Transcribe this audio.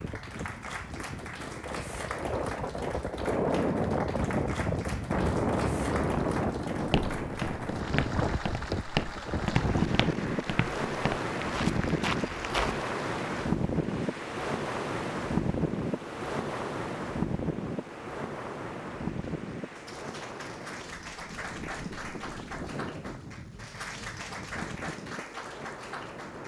(no speech)